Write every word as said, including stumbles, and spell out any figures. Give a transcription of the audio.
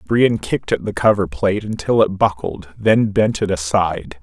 Brian kicked at the cover plate until it buckled, then bent it aside.